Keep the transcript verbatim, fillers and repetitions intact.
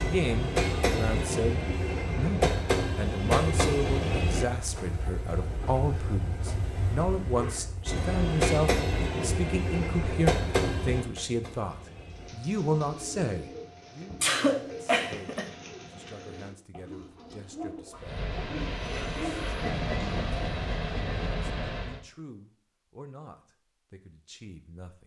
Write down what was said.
him, the man said, no. And the monosyllable exasperated her out of all prudence, and all at once she found herself speaking incoherently of things which she had thought. You will not say. You will not say. She struck her hands together with a gesture of despair. Be true or not, they could achieve nothing.